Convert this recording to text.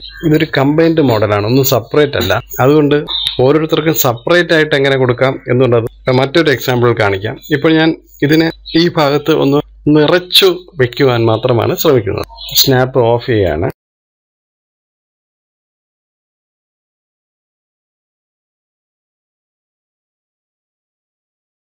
ഇതൊരു കമ്പൈൻഡ് മോഡലാണ്, ഒന്നും സെപ്പറേറ്റ് അല്ല. അതുകൊണ്ട് ഓരോരുത്തർക്കും സെപ്പറേറ്റ് ആയിട്ട് എങ്ങനെ കൊടുക്കാം എന്നുള്ളത് മറ്റൊരു എക്സാമ്പിൾ കാണിക്കാം. ഇപ്പോൾ ഞാൻ ഇതിനെ ഈ ഭാഗത്ത് ഒന്ന് നിറച്ചു വെക്കുവാൻ മാത്രമാണ് ശ്രമിക്കുന്നത്. സ്നാപ്പ് ഓഫ് ചെയ്യാണ്.